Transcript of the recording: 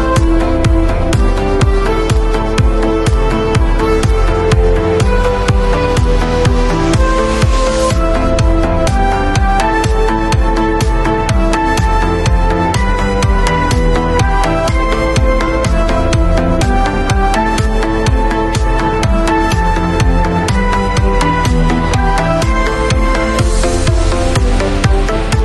(no speech)